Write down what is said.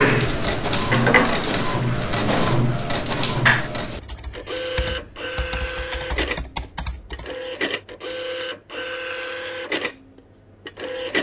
(no speech)